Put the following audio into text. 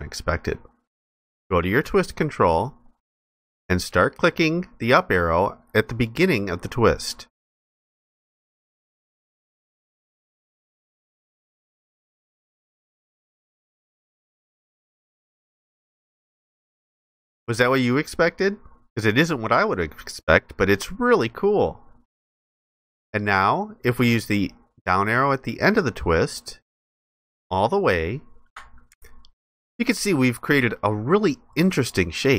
expected. Go to your twist control and start clicking the up arrow at the beginning of the twist. Was that what you expected? Because it isn't what I would expect, but it's really cool. And now, if we use the down arrow at the end of the twist, all the way, you can see we've created a really interesting shape.